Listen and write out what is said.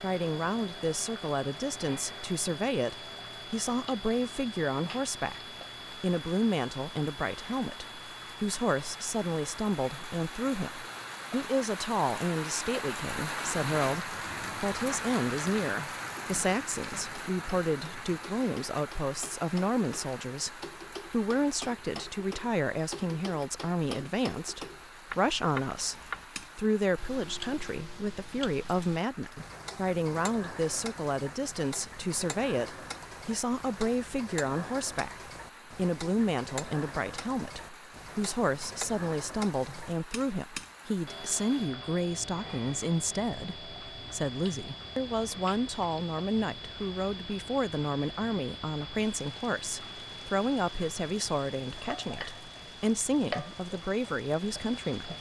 Riding round this circle at a distance to survey it, he saw a brave figure on horseback, in a blue mantle and a bright helmet, whose horse suddenly stumbled and threw him. "He is a tall and stately king," said Harold, "but his end is near." The Saxons reported Duke William's outposts of Norman soldiers, who were instructed to retire as King Harold's army advanced, rush on us through their pillaged country with the fury of madmen. Riding round this circle at a distance to survey it, he saw a brave figure on horseback, in a blue mantle and a bright helmet, whose horse suddenly stumbled and threw him. "He'd send you gray stockings instead," said Lizzie. There was one tall Norman knight who rode before the Norman army on a prancing horse, throwing up his heavy sword and catching it, and singing of the bravery of his countrymen.